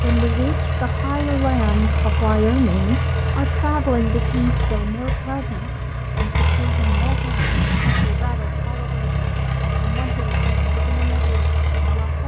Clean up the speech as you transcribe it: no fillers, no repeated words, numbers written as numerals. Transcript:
When we reach the higher lands of Wyoming, our traveling became still more pleasant, and secluding multiple rather